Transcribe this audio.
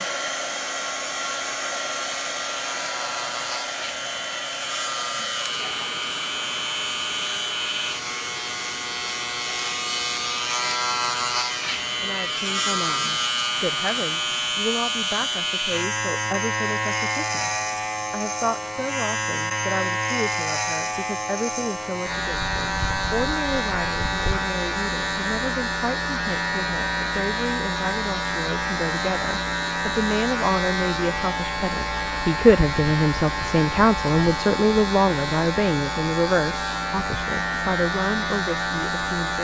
Came from good heavens, you will not be back, I suppose, till every table sets for Christmas. I have thought so often that I was a fool to love her, because everything is so much against her. Ordinary riders and ordinary readers have never been quite content to admit that bravery and braggadocio can go together, that the man of honor may be a selfish pedant. He could have given himself the same counsel, and would certainly live longer by obeying it than the reverse, officers, either rum or whiskey, assumed